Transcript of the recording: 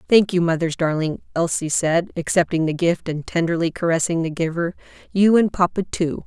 "Thank you, Mother's darling," Elsie said, accepting the gift and tenderly caressing the giver. "You and Papa, too."